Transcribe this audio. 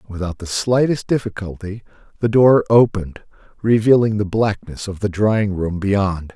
Without the slightest difficulty, the door opened, revealing the blackness of the drawing room beyond.